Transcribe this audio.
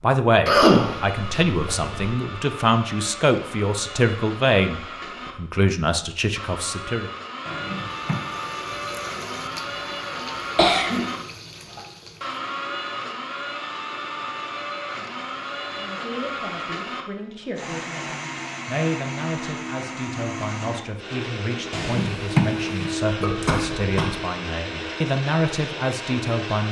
By the way, I can tell you of something that would have found you scope for your satirical vein. Conclusion as to Chichikov's satirical... Nay, the narrative as detailed by Nozdrev even reached the point of his mentioning certain Prestilians by name.